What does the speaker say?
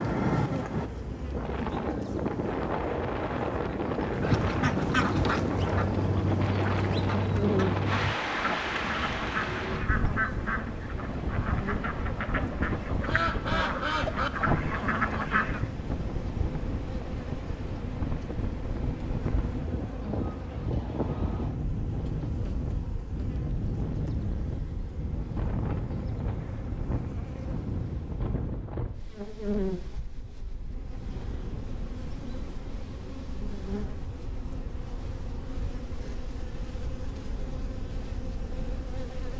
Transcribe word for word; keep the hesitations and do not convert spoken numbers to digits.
(no speech)